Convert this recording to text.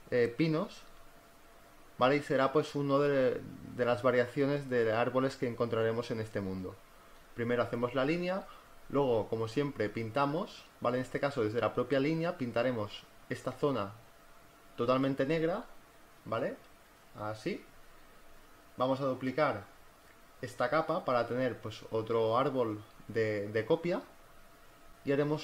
pinos, ¿vale? Y será pues uno de las variaciones de árboles que encontraremos en este mundo. Primero hacemos la línea, luego como siempre pintamos, ¿vale? En este caso desde la propia línea pintaremos esta zona totalmente negra, ¿vale? Así. Vamos a duplicar esta capa para tener pues otro árbol de copia y haremos